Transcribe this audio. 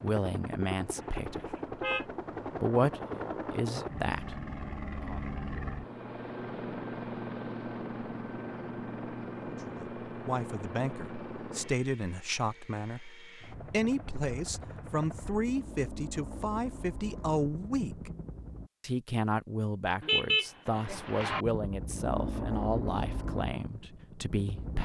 willing, emancipated. But what is that? Wife of the banker stated in a shocked manner, any place from $350 to $550 a week. He cannot will backwards, thus was willing itself, and all life claimed to be